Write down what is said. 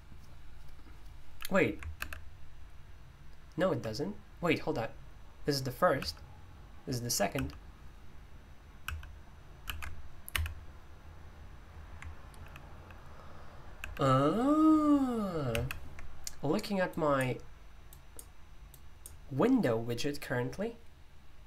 Wait. No, it doesn't. Wait, hold on. This is the first. This is the second. Looking at my window widget currently,